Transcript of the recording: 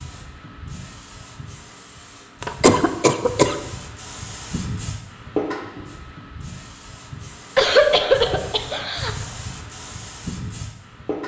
(no speech)